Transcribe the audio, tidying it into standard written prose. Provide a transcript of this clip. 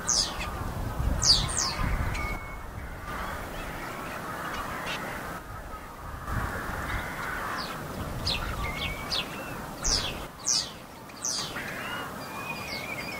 (no speech)